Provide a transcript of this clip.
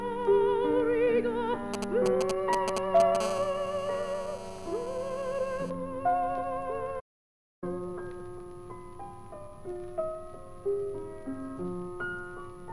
(no speech)